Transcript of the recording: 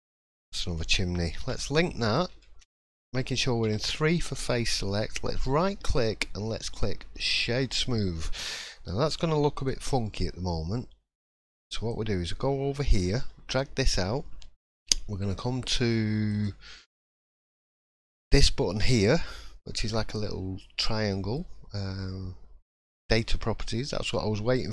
That's another chimney. Let's link that, making sure we're in 3 for face select. Let's right click and let's click shade smooth. Now that's going to look a bit funky at the moment, so what we'll do is go over here, drag this out. We're going to come to this button here, which is like a little triangle, data properties. That's what I was waiting